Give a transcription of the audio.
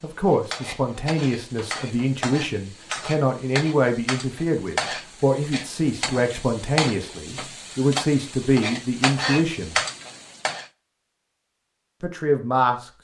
Of course, the spontaneousness of the intuition cannot in any way be interfered with, for if it ceased to act spontaneously, it would cease to be the intuition. Poetry of masks